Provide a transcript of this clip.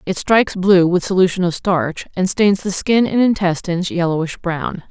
It strikes blue with solution of starch and stains the skin and intestines yellowish-brown.